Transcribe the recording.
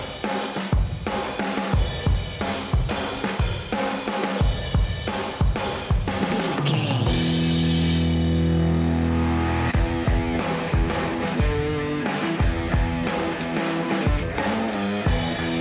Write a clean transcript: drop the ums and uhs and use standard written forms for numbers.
(no speech)